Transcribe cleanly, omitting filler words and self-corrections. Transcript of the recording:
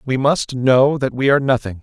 We must know that we are nothing.